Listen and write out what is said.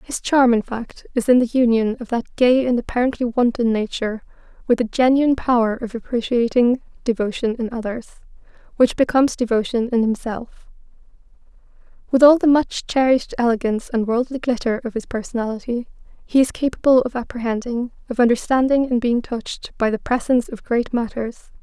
His charm, in fact, is in the union of that gay and apparently wanton nature with the genuine power of appreciating devotion in others, which becomes devotion in himself. With all the much-cherished elegance and worldly glitter of his personality, he is capable of apprehending, of understanding and being touched by the presence of great matters,